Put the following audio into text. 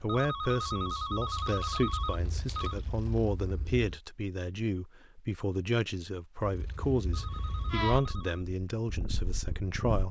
Aware persons lost their suits by insisting upon more than appeared to be their due before the judges of private causes. He granted them the indulgence of a second trial.